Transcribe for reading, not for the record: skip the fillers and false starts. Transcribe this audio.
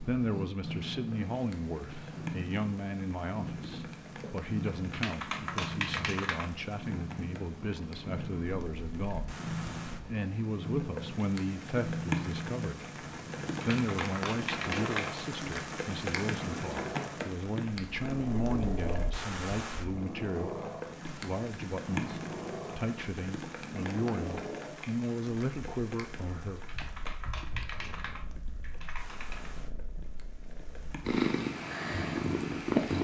Then there was Mr. Sidney Hollingworth, a young man in my office, but he doesn't count because he stayed on chatting with me about business after the others had gone, and he was with us when the theft was discovered. Then there was my wife's little sister, Mrs. Rosenthal, who was wearing a charming morning gown of some light blue material, large buttons, tight-fitting, alluring, and there was a little quiver on her